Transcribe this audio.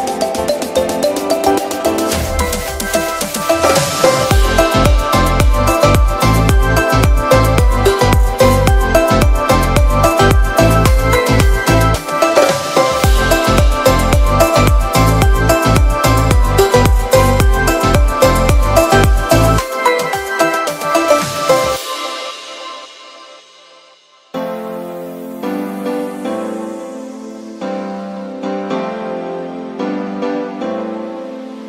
(no speech)